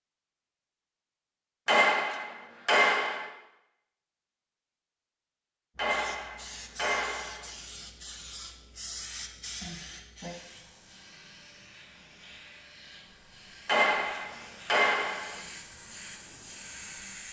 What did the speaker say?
Oui.